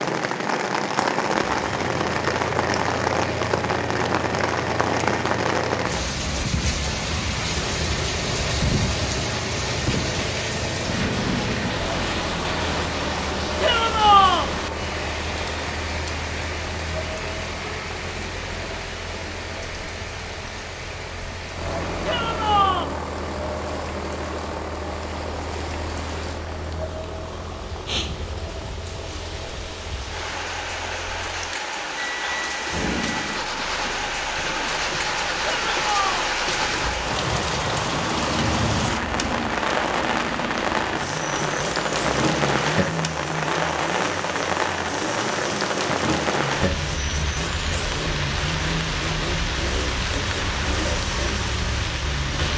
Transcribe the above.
(no speech)